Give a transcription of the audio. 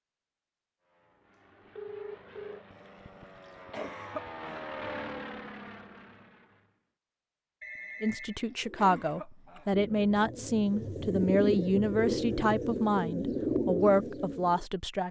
Institute Chicago, that it may not seem to the merely university type of mind a work of lost abstraction.